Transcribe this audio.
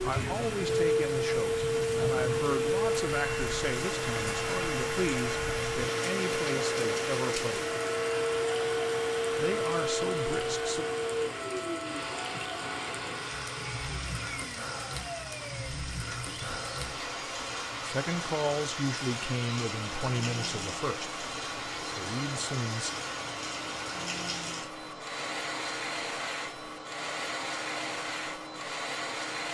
I've always taken the show, and I've heard lots of actors say this time is harder to please than any place they've ever played. They are so brisk, so... Second calls usually came within 20 minutes of the first. The lead scenes...